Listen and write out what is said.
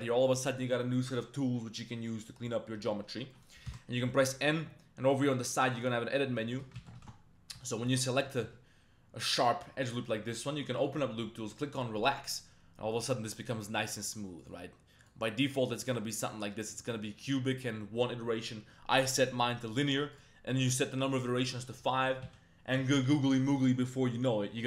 all of a sudden you got a new set of tools which you can use to clean up your geometry. And you can press N, and over here on the side you're gonna have an edit menu. So when you select a sharp edge loop like this one, you can open up loop tools, click on relax, and all of a sudden this becomes nice and smooth, right? By default it's gonna be something like this. It's gonna be cubic and 1 iteration. I set mine to linear, and you set the number of iterations to 5, and go googly moogly before you know it.